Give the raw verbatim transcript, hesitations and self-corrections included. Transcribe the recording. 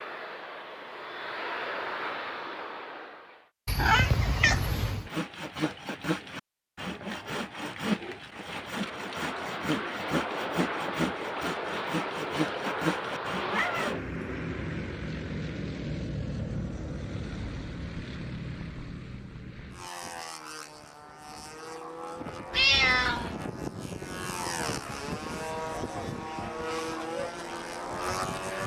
(no speech)